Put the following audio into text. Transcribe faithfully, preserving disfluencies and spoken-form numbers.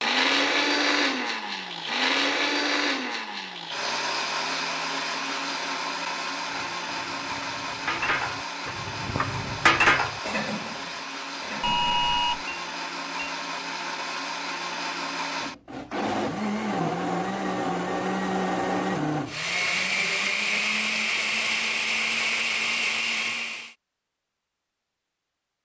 (no speech)